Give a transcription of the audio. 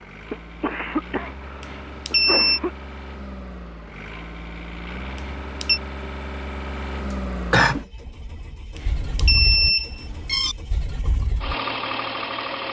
(no speech)